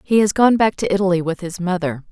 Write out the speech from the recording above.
He has gone back to Italy with his mother.